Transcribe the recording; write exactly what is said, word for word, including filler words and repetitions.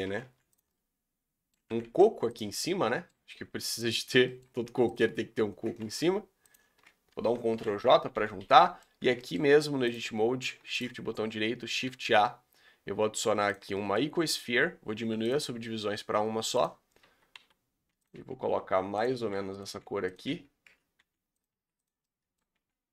né? Um coco aqui em cima, né? Acho que precisa de ter, todo coqueiro tem que ter um coco em cima. Vou dar um control J para juntar. E aqui mesmo no Edit Mode, Shift, botão direito, Shift A. Eu vou adicionar aqui uma Icosphere. Vou diminuir as subdivisões para uma só. E vou colocar mais ou menos essa cor aqui.